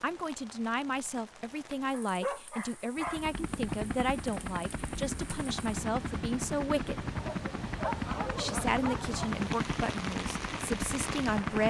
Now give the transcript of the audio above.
I'm going to deny myself everything I like and do everything I can think of that I don't like just to punish myself for being so wicked. She sat in the kitchen and worked buttonholes, subsisting on bread